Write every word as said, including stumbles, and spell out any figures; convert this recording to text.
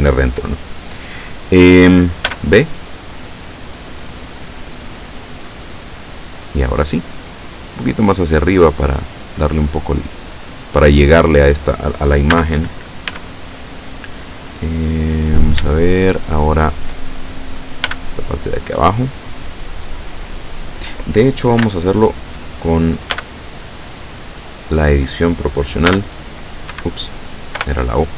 el reentorno. Eh, ¿Ve? Y ahora sí, un poquito más hacia arriba para darle un poco, para llegarle a esta, a, a la imagen. Eh, vamos a ver ahora esta parte de aquí abajo. De hecho, vamos a hacerlo con la edición proporcional. Ups, era la O.